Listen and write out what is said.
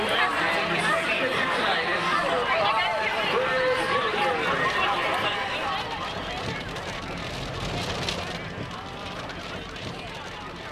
(no speech)